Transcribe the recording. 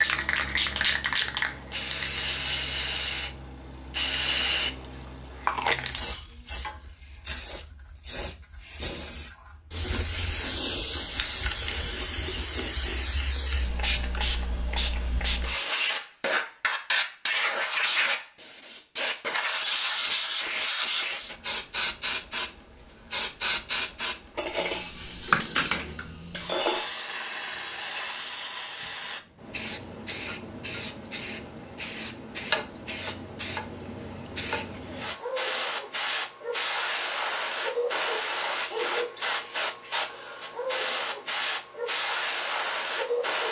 (no speech)